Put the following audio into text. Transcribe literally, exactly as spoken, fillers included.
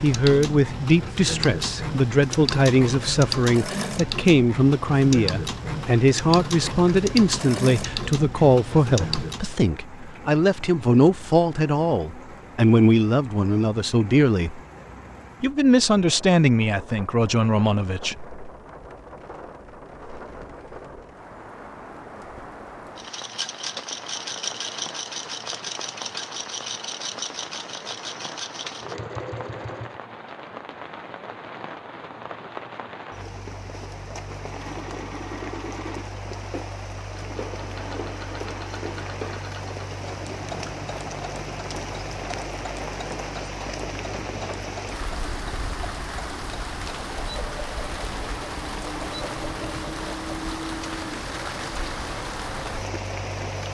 He heard with deep distress the dreadful tidings of suffering that came from the Crimea, and his heart responded instantly to the call for help. To think, I left him for no fault at all, and when we loved one another so dearly. You've been misunderstanding me, I think, Rodion Romanovich.